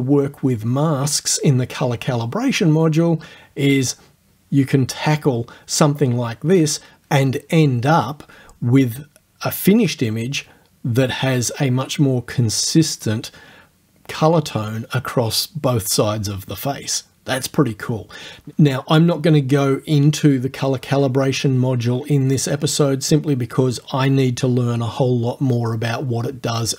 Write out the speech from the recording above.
work with masks in the color calibration module is you can tackle something like this and end up with a finished image that has a much more consistent color tone across both sides of the face. That's pretty cool. Now, I'm not going to go into the color calibration module in this episode simply because I need to learn a whole lot more about what it does